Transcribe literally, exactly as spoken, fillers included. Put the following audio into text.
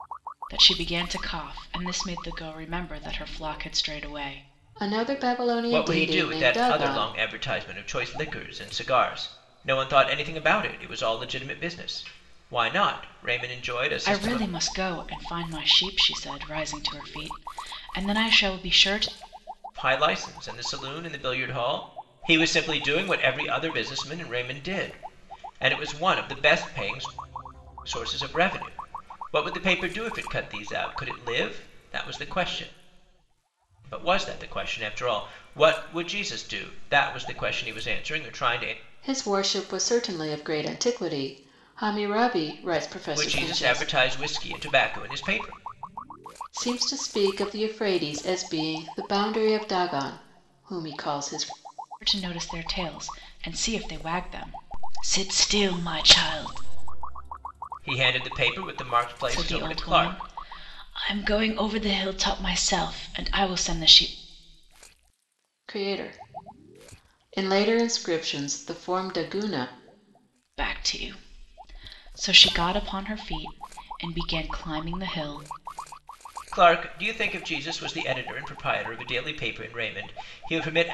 that she began to cough, and this made the girl remember that her flock had strayed away. Another Babylonian What would he do with that Dagon. other long advertisement of choice liquors and cigars? No one thought anything about it. It was all legitimate business. Why not? Raymond enjoyed a system I really of... must go and find my sheep, she said, rising to her feet. And then I shall be sure to... High license, and the saloon and the billiard hall. He was simply doing what every other businessman in Raymond did. And it was one of the best-paying sources of revenue. What would the paper do if it cut these out? Could it live? That was the question. But was that the question, after all? What would Jesus do? That was the question he was answering, or trying to... His worship was certainly of great antiquity. Hammurabi, writes Professor Would Jesus Pinchas, advertise whiskey and tobacco in his paper? Seems to speak of the Euphrates as being the boundary of Dagon, whom he calls his... to notice their tails, and see if they wag them. Sit still, my child. He handed the paper with the marked places over to Clark. I am going over the hilltop myself, and I will send the sheep. Creator. In later inscriptions, the form Daguna. Back to you. So she got upon her feet and began climbing the hill. Clark, do you think if Jesus was the editor and proprietor of a daily paper in Raymond, he would permit